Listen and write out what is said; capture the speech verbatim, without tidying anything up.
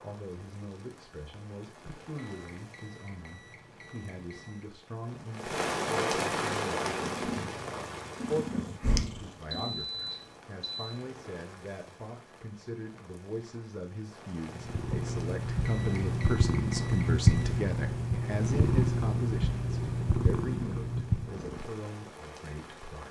Although his mode of expression was peculiarly his own, he had received a strong Orpheus, his biographer, has finally said that Bach considered the voices of his fugues a select company of persons conversing together. As in his compositions, every note was a pearl of great price.